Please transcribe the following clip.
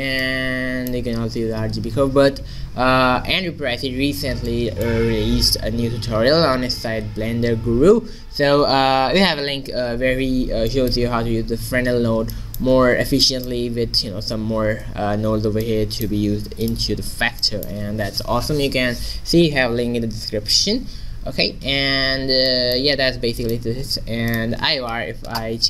and you can also use RGB curve. But Andrew Pricey recently released a new tutorial on his site Blender Guru, so we have a link where he shows you how to use the Fresnel node more efficiently with some more nodes over here to be used into the factor, and that's awesome. You can see you have a link in the description. Okay, and yeah, that's basically this. And IOR, if I change